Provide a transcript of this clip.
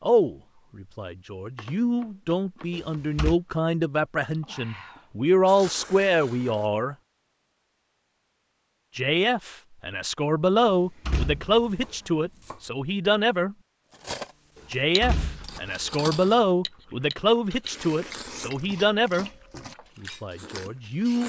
"Oh," replied George, "you don't be under no kind of apprehension. We're all square, we are. J.F. and a score below, with a clove hitched to it, so he done ever. J.F. and a score below, with a clove hitched to it, so he done ever," replied George. "You